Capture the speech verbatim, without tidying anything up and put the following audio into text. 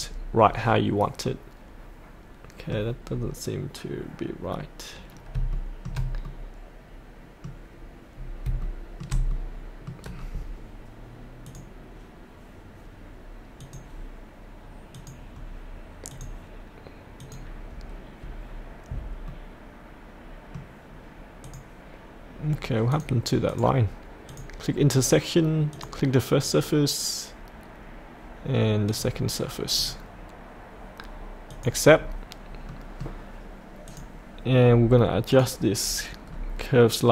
right how you want it. Okay, that doesn't seem to be right. Okay, what happened to that line? Click intersection, click the first surface and the second surface. Accept. And we're gonna adjust this curve slightly.